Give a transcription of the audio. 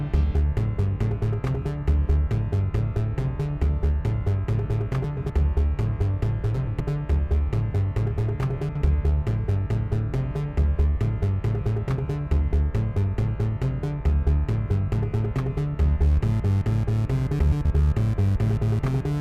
(no speech)